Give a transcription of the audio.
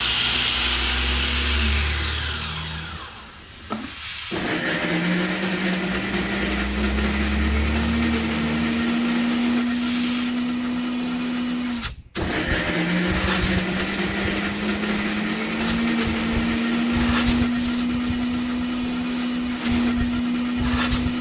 (no speech)